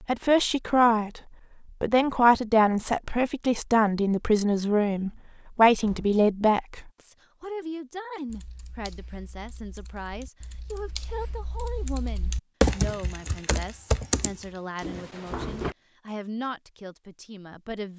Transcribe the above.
At first she cried, but then quieted down and sat perfectly stunned in the prisoner's room, waiting to be led back. "What have you done?" cried the princess in surprise. "You have killed the holy woman." "No, my princess," answered Aladdin with emotion, "I have not killed Fatima, but a